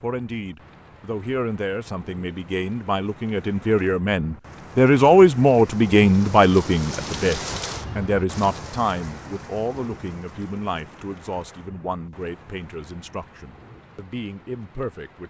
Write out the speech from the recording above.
For indeed, though here and there something may be gained by looking at inferior men, there is always more to be gained by looking at the best, and there is not time, with all the looking of human life, to exhaust even one great painter's instruction. The being imperfect which